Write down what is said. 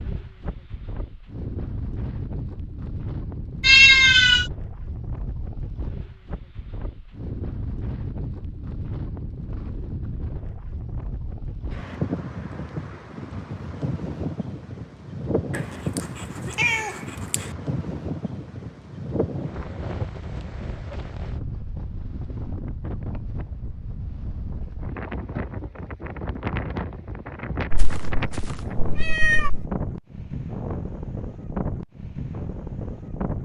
(no speech)